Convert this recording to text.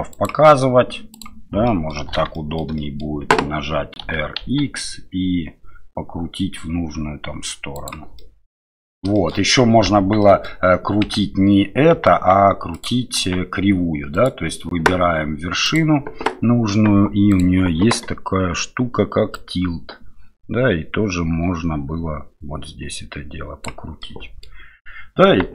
показывать. Да, может так удобнее будет нажать RX и покрутить в нужную там сторону. Вот, еще можно было крутить не это, а крутить кривую, да, то есть выбираем вершину нужную, и у нее есть такая штука, как тилт, да, и тоже можно было вот здесь это дело покрутить. Да, и